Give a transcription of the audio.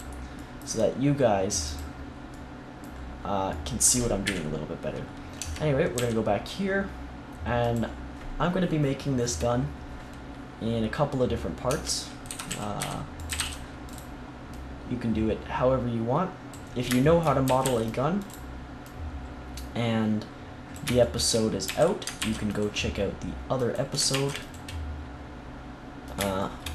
so that you guys can see what I'm doing a little bit better. Anyway, we're gonna go back here, and I'm gonna be making this gun in a couple of different parts. You can do it however you want. If you know how to model a gun and the episode is out, you can go check out the other episode.